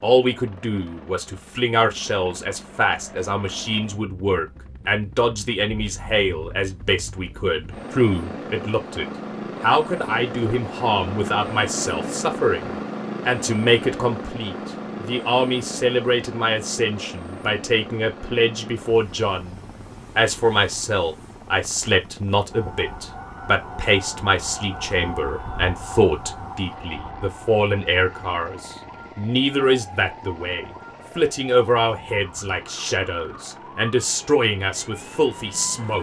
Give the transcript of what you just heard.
All we could do was to fling our shells as fast as our machines would work, and dodge the enemy's hail as best we could. True, it looked it. How could I do him harm without myself suffering? And to make it complete, the army celebrated my ascension by taking a pledge before John. As for myself, I slept not a bit, but paced my sleep chamber and thought deeply. The fallen air cars. Neither is that the way, flitting over our heads like shadows, and destroying us with filthy smoke.